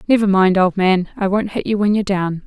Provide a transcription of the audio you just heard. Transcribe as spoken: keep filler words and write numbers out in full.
Never mind, old man, I won't hit you when you're down.